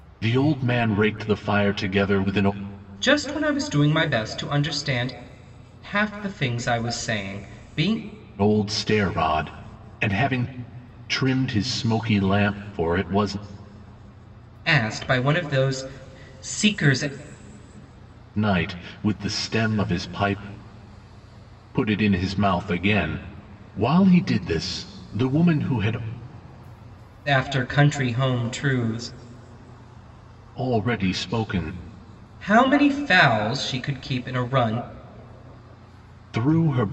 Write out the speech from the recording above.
The old man raked the fire together with an... Just when I was doing my best to understand half the things I was saying, being... old stair rod, and having trimmed his smoky lamp for it was... asked by one of those seekers at night with the stem of his pipe, put it in his mouth again. While he did this, the woman who had... after country home truths... already spoken... how many fowls she could keep in a run... threw her